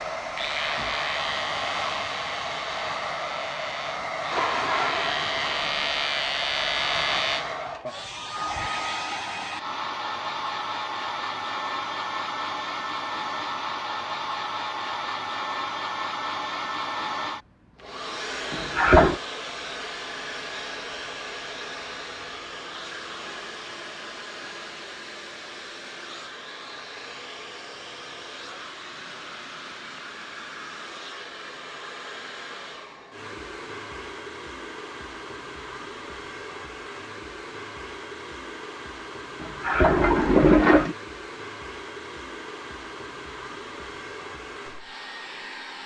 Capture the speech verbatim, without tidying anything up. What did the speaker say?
(no speech)